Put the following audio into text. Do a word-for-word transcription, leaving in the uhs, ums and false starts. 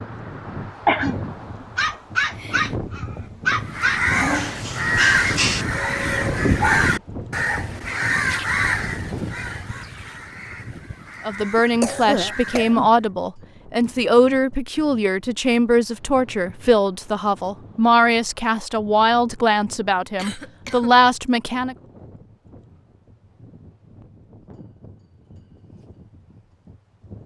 Of the burning flesh became audible, and the odor peculiar to chambers of torture filled the hovel. Marius cast a wild glance about him, the last mechanic...